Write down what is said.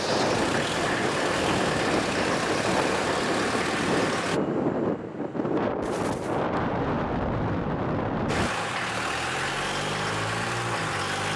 (no speech)